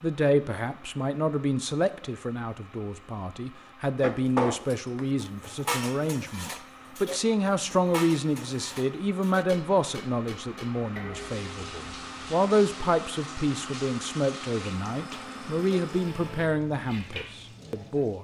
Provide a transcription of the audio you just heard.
The day, perhaps, might not have been selected for an out-of-doors party had there been no special reason for such an arrangement. But seeing how strong a reason existed, even Madame Voss acknowledged that the morning was favourable. While those pipes of peace were being smoked overnight, Marie had been preparing the hampers. The boar